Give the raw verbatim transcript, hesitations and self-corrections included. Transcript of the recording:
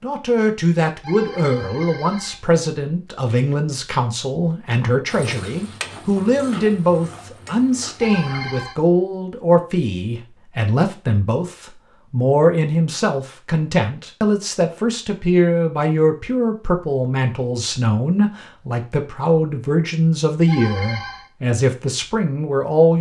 Daughter to that good Earl, once President of England's Council and her Treasury, who lived in both unstained with gold or fee, and left them both more in himself content. Violets that first appear by your pure purple mantles known, like the proud virgins of the year, as if the spring were all